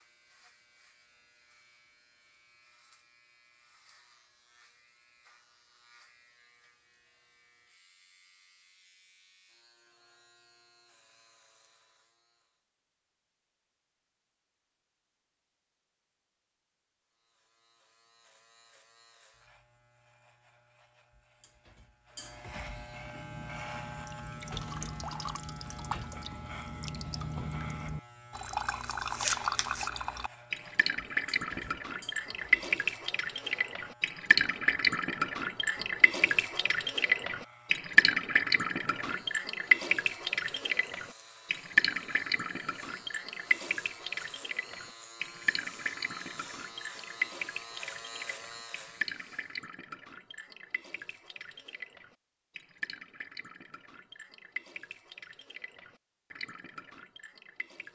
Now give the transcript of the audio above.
(no speech)